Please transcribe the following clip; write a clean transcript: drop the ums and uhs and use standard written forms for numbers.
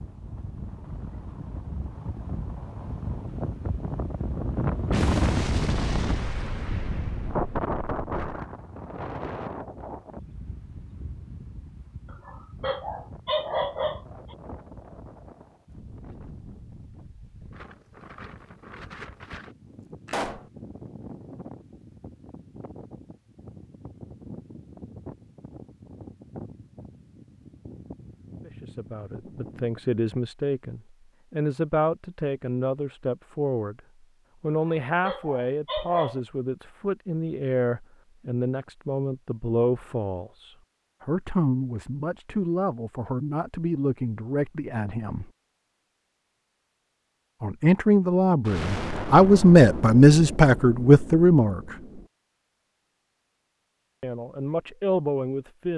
About it, but thinks it is mistaken, and is about to take another step forward. When only halfway, it pauses with its foot in the air, and the next moment the blow falls. Her tone was much too level for her not to be looking directly at him. On entering the library, I was met by Mrs. Packard with the remark, and much elbowing with Finn